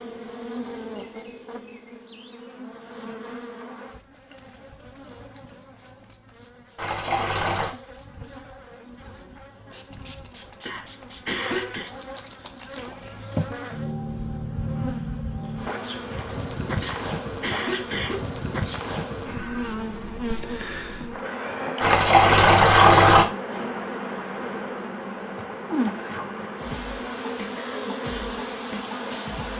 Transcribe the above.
(no speech)